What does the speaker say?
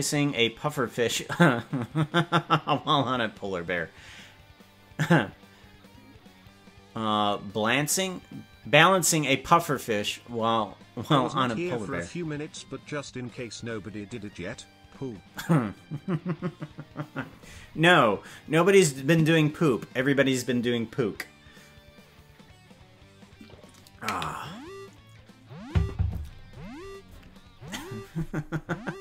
Chasing a pufferfish while on a polar bear. Balancing a pufferfish while on a polar bear. For a few minutes, but just in case nobody did it yet. Poop. No, nobody's been doing poop. Everybody's been doing pook. Ah.